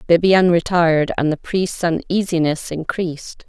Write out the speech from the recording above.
Bibian retired and the priest's uneasiness increased.